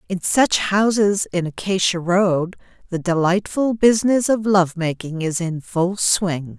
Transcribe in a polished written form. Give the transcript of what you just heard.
In such houses in Acacia Road, the delightful business of lovemaking is in full swing.